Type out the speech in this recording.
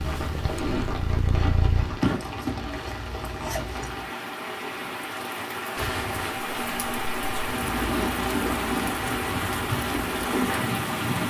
(no speech)